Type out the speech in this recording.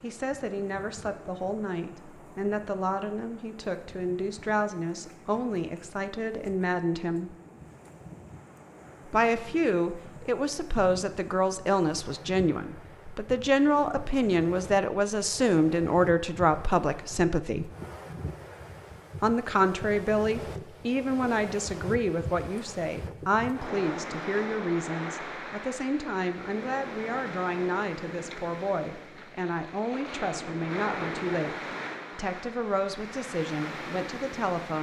He says that he never slept the whole night, and that the laudanum he took to induce drowsiness only excited and maddened him. By a few, it was supposed that the girl's illness was genuine, but the general opinion was that it was assumed in order to draw public sympathy. On the contrary, Billy, even when I disagree with what you say, I'm pleased to hear your reasons. At the same time, I'm glad we are drawing nigh to this poor boy, and I only trust we may not be too late. Detective arose with decision, went to the telephone,